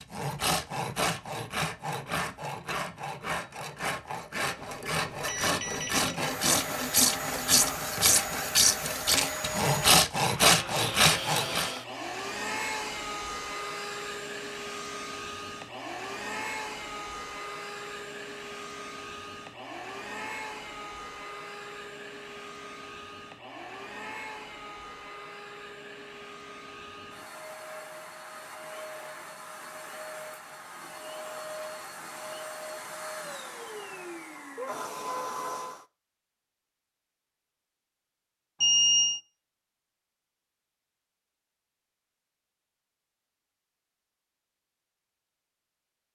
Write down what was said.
(no speech)